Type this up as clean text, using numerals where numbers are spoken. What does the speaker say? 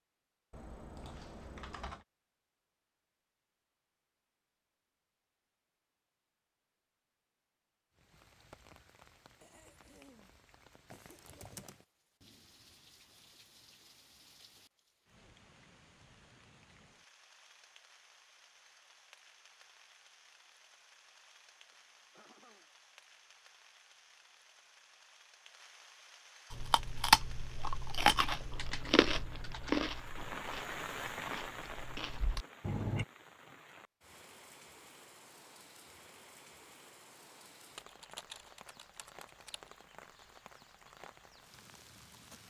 (no speech)